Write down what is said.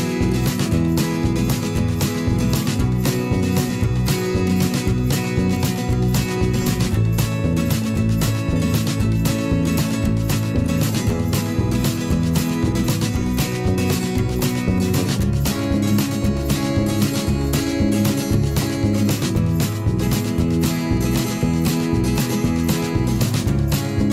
(no speech)